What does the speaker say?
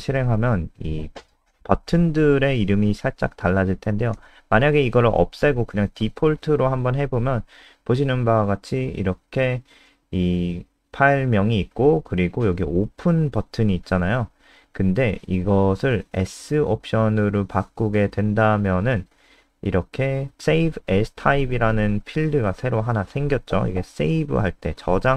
실행하면 이 버튼들의 이름이 살짝 달라질 텐데요. 만약에 이거를 없애고 그냥 디폴트로 한번 해보면 보시는 바와 같이 이렇게 이 파일명이 있고 그리고 여기 오픈 버튼이 있잖아요. 근데 이것을 S 옵션으로 바꾸게 된다면은 이렇게 Save as Type이라는 필드가 새로 하나 생겼죠. 이게 세이브 할 때, 저장